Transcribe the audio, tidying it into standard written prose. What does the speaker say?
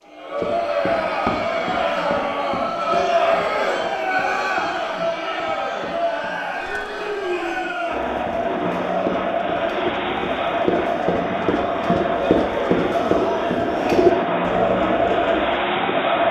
(no speech)